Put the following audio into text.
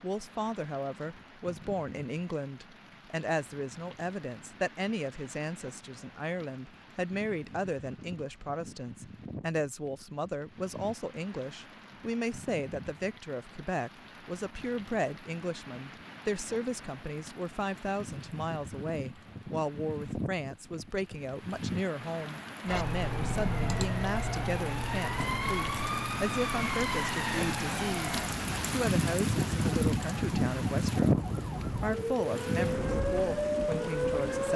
Wool's father, however, was born in England, and as there is no evidence that any of his ancestors in Ireland had married other than English Protestants, and as Wolfe's mother was also English, we may say that the victor of Quebec was a purebred Englishman. Their service companies were 5,000 miles away, while war with France was breaking out much nearer home. Now men were suddenly being massed together in camps and fleets, as if on purpose to breed disease. 2 other houses in the little country town of Westerham are full of memories of Wolfe when King George II